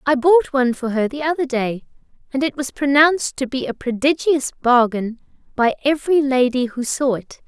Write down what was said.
I bought one for her the other day, and it was pronounced to be a prodigious bargain by every lady who saw it.